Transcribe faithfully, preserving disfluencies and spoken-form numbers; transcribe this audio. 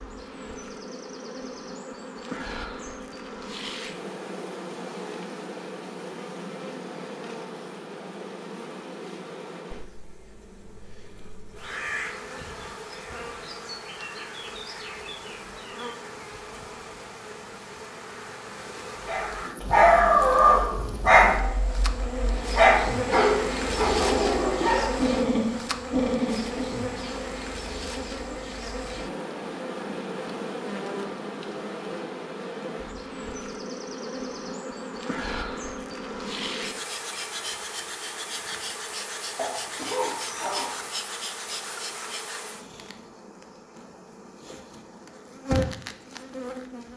(no speech)